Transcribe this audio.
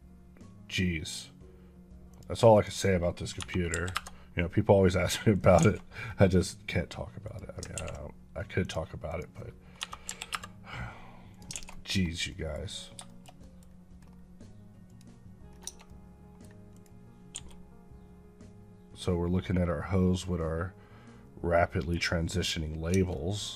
Jeez. That's all I can say about this computer. You know, people always ask me about it. I just can't talk about it. I mean, I could talk about it, but jeez, you guys. So we're looking at our hose with our rapidly transitioning labels.